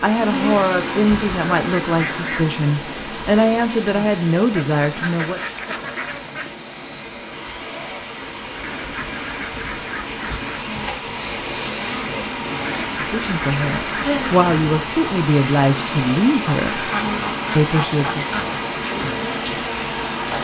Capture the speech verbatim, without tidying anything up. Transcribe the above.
I had a horror of anything that might look like suspicion, and I answered that I had no desire to know what... position for her. While you will certainly be obliged to leave her, they pursued.